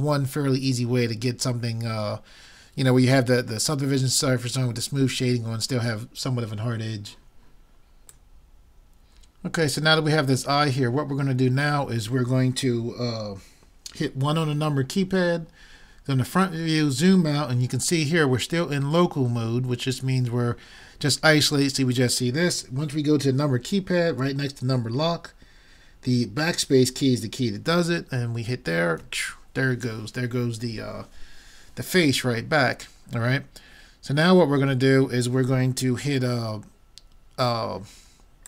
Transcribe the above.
one fairly easy way to get something, you know, where you have the subdivision surface on with the smooth shading on, still have somewhat of a hard edge. Okay, so now that we have this eye here, what we're going to do now is we're going to hit 1 on the number keypad. Then the front view, zoom out, and you can see here we're still in local mode, which just means we're just isolated. See, we just see this. Once we go to the number keypad, right next to number lock, the backspace key is the key that does it, and we hit there. There it goes. There goes the face right back. All right. So now what we're going to do is we're going to hit